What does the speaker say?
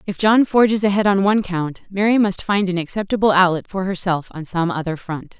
If John forges ahead on one count, Mary must find an acceptable outlet for herself on some other front.